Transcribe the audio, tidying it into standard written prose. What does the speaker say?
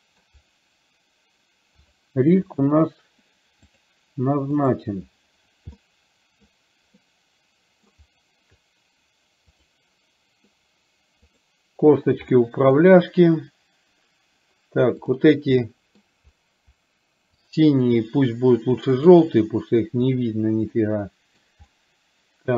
Риск у нас назначен. Косточки управляшки. Так, вот эти синие пусть будут лучше желтые, потому что их не видно нифига.